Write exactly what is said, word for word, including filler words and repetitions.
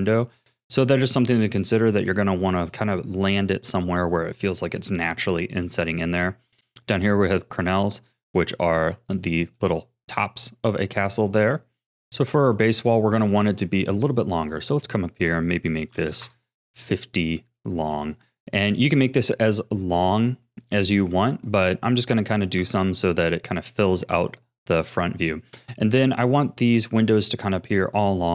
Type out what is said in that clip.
window. So that is something to consider, that you're going to want to kind of land it somewhere where it feels like it's naturally insetting in there. Down here we have crenelles, which are the little tops of a castle there. So for our base wall, we're going to want it to be a little bit longer. So let's come up here and maybe make this fifty long. And you can make this as long as you want, but I'm just going to kind of do some so that it kind of fills out the front view. And then I want these windows to kind of appear all along